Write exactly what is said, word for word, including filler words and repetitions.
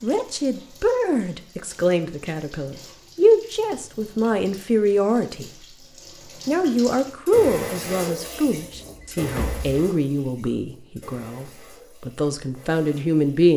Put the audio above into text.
"Wretched bird!" exclaimed the caterpillar. "You jest with my inferiority. Now you are cruel as well as foolish. See how angry you will be," he growled. "But those confounded human beings